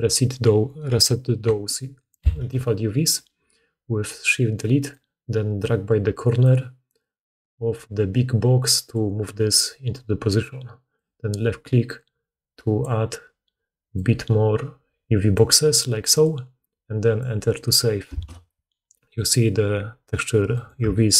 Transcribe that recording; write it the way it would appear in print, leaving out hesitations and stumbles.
reset those default UVs with Shift Delete, then drag by the corner of the big box to move this into the position. Then left click to add a bit more UV boxes like so, and then enter to save. You see the texture UVs